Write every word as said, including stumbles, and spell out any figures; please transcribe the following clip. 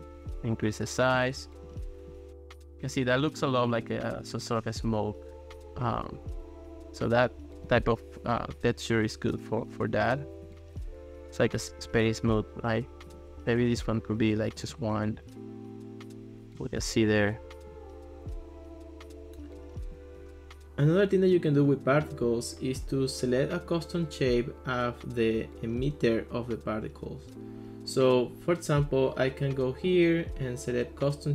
increase the size. You can see that looks a lot like a so sort of a smoke. Um, so that type of uh, texture is good for for that. It's like a very smooth, right? Maybe this one could be like just one. We can see there. Another thing that you can do with particles is to select a custom shape of the emitter of the particles. So for example, I can go here and select custom